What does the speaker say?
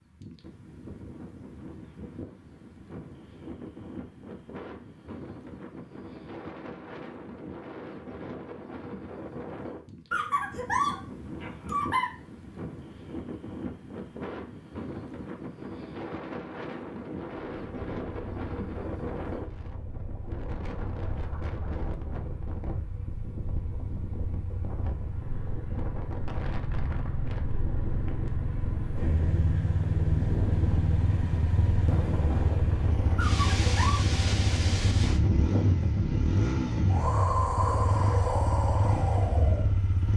(no speech)